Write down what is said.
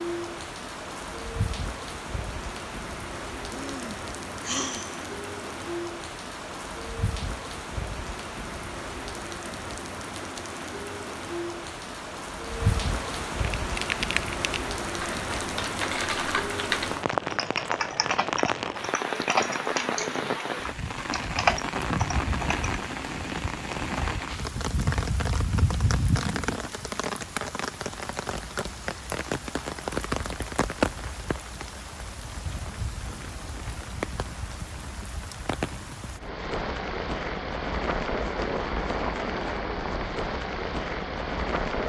(no speech)